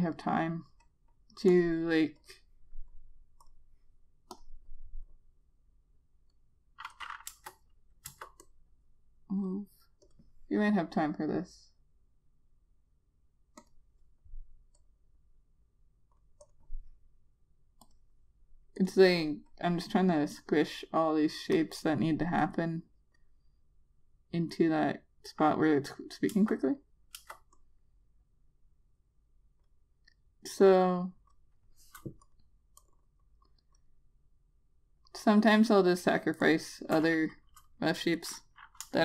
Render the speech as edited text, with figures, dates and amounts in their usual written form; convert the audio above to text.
have time to like move. You might have time for this. It's like I'm just trying to squish all these shapes that need to happen into that spot where it's speaking quickly. So sometimes I'll just sacrifice other shapes